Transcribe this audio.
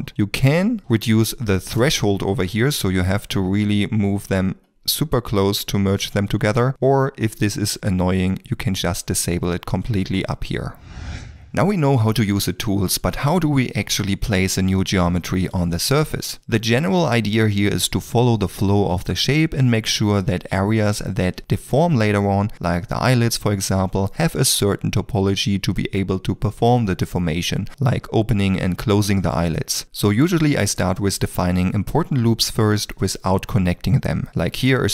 You can reduce the threshold over here, so you have to really move them super close to merge them together. Or if this is annoying, you can just disable it completely up here. Now we know how to use the tools, but how do we actually place a new geometry on the surface? The general idea here is to follow the flow of the shape and make sure that areas that deform later on, like the eyelids for example, have a certain topology to be able to perform the deformation, like opening and closing the eyelids. So usually I start with defining important loops first without connecting them. Like here, a